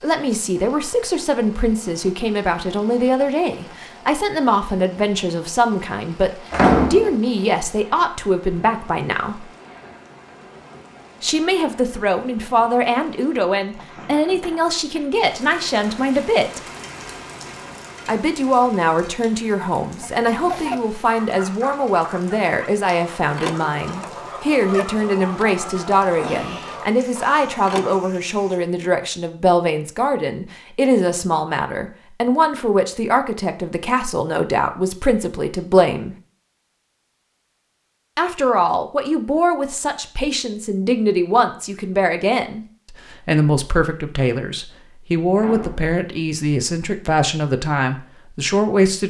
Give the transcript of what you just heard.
Let me see, there were 6 or 7 princes who came about it only the other day. I sent them off on adventures of some kind, but, dear me, yes, they ought to have been back by now. She may have the throne and father and Udo and anything else she can get, and I shan't mind a bit. I bid you all now return to your homes, and I hope that you will find as warm a welcome there as I have found in mine. Here he turned and embraced his daughter again, and if his eye traveled over her shoulder in the direction of Belvane's garden, it is a small matter, and one for which the architect of the castle, no doubt, was principally to blame. After all, what you bore with such patience and dignity once, you can bear again. And the most perfect of tailors. He wore with apparent ease the eccentric fashion of the time, the short-waisted